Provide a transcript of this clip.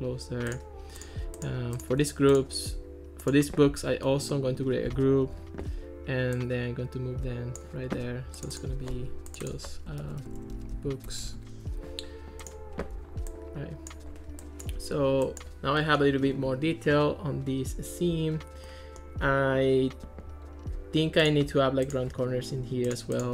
closer. For these books, I also am going to create a group, and then I'm going to move them right there. So it's going to be just books. Right. So now I have a little bit more detail on this theme. I think I need to have like round corners in here as well.